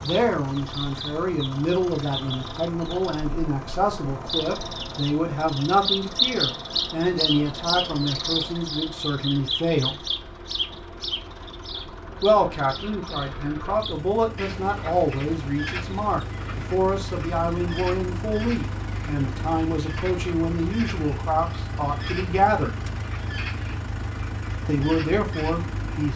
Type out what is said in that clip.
There, on the contrary, in the middle of that impregnable and inaccessible cliff, they would have nothing to fear, and any attack on their persons would certainly fail. "Well, Captain," cried Pencroft, "a bullet does not always reach its mark. The forests of the island were in full leaf, and the time was approaching when the usual crops ought to be gathered. They would therefore be